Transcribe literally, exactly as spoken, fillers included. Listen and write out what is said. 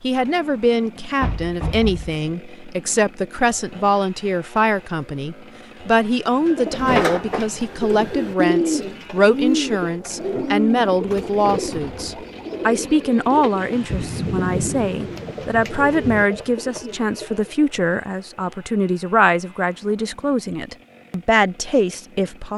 He had never been captain of anything except the Crescent Volunteer Fire Company, but he owned the title because he collected rents, wrote insurance, and meddled with lawsuits. I speak in all our interests when I say that our private marriage gives us a chance for the future, as opportunities arise, of gradually disclosing it. Bad taste, if possible.